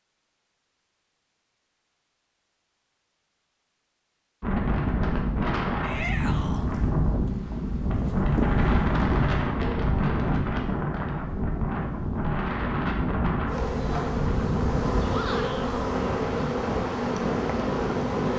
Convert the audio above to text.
(no speech)